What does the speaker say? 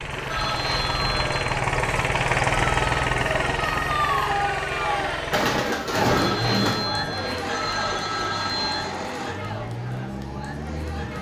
(no speech)